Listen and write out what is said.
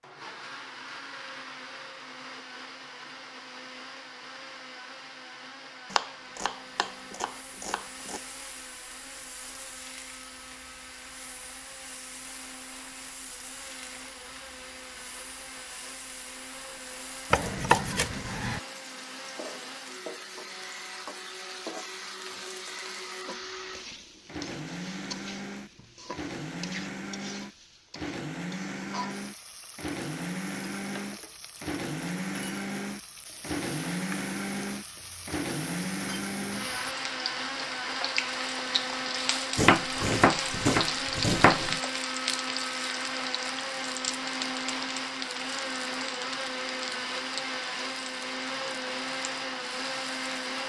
(no speech)